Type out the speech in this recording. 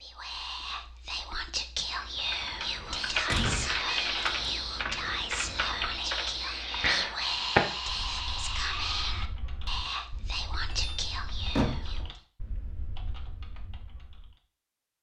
Beware, they want to kill you. You will die slowly. You will die slowly. Beware, death is coming. They want to kill you.